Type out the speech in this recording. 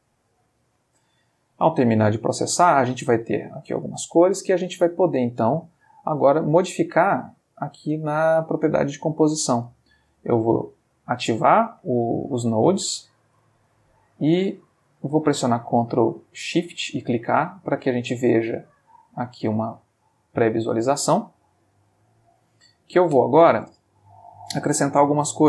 Ao terminar de processar, a gente vai ter aqui algumas cores que a gente vai poder, então, agora modificar aqui na propriedade de composição. Eu vou ativar os nodes e vou pressionar Ctrl Shift e clicar para que a gente veja aqui uma pré-visualização. Que eu vou agora acrescentar algumas cores.